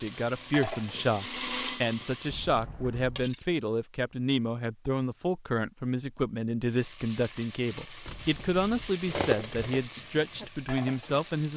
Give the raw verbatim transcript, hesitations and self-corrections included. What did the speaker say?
it got a fearsome shock, and such a shock would have been fatal if Captain Nemo had thrown the full current from his equipment into this conducting cable. It could honestly be said that he had stretched between himself and his